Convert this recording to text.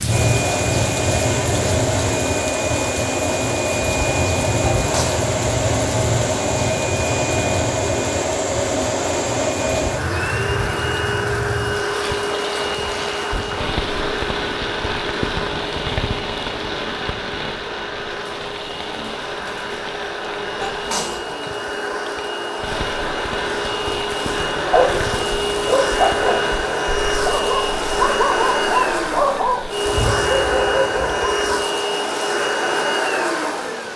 (no speech)